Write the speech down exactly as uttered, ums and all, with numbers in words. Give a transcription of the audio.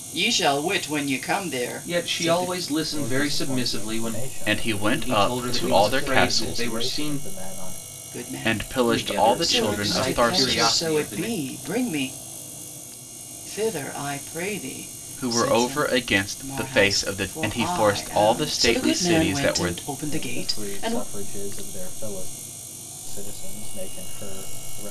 Ye shall wit when you come there. Yet she always listened very submissively when and he went he up to all their castles they were seen Good man. and pillaged all the children of Tharsis. So it be, bring me thither, I pray thee, who were over against the face of the, and he forced all the stately so the cities that were opened the gate and suffrages of their fellow citizens, making her